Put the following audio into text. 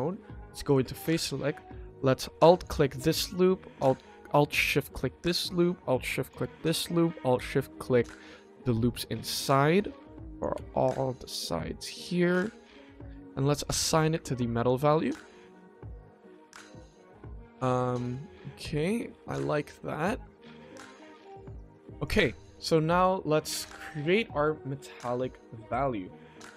Let's go into face select. Let's alt click this loop, alt shift click this loop, alt shift click this loop, alt shift click the loops inside or all the sides here. And let's assign it to the metal value. Okay, I like that. Okay, so now let's create our metallic value.